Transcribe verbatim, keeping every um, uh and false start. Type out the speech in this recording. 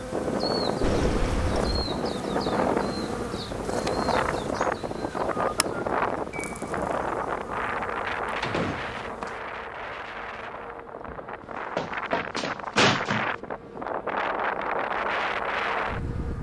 (no speech)